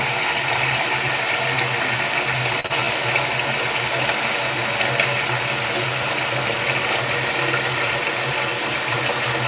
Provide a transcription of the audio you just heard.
(no speech)